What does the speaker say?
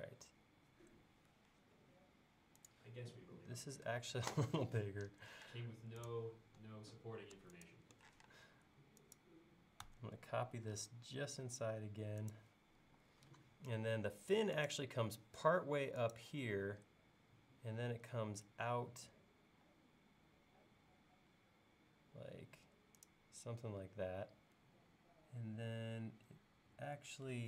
Right. I guess we believe. This is actually a little bigger. Came with no supporting information. I'm going to copy this just inside again. And then the fin actually comes part way up here, and then it comes out like something like that. And then it actually